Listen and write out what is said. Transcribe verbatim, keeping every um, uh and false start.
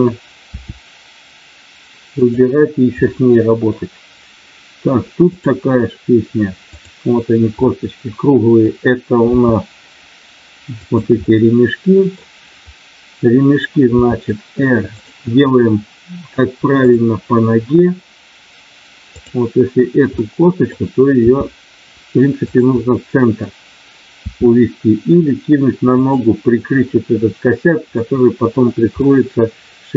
выбирать и еще с ней работать. Так, тут такая же песня. Вот они, косточки круглые. Это у нас вот эти ремешки. Ремешки, значит, R. Делаем как правильно по ноге. Вот если эту косточку, то ее, в принципе, нужно в центр увести или кинуть на ногу, прикрыть вот этот косяк, который потом прикроется